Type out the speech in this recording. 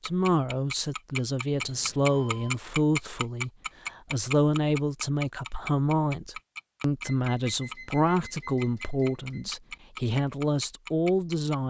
"Tomorrow," said Lizaveta slowly and thoughtfully, as though unable to make up her mind. To matters of practical importance he had lost all desire.